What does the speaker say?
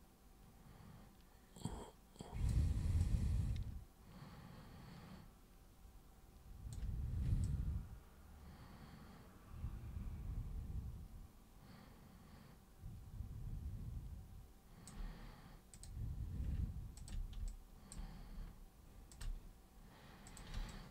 (no speech)